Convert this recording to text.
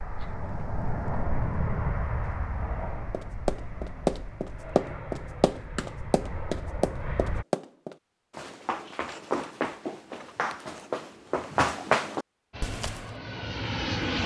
(no speech)